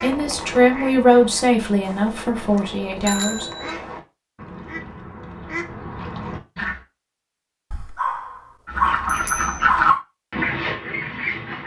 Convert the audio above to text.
In this trim we rode safely enough for 48 hours.